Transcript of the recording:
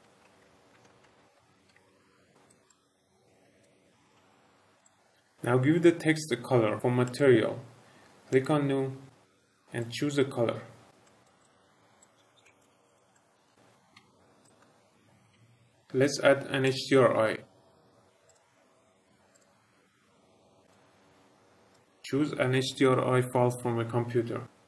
Now give the text a color from material. Click on New and choose a color. Let's add an HDRI. Choose an HDRI file from a computer.